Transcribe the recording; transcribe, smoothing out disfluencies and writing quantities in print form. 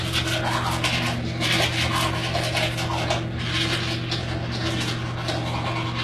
(no speech)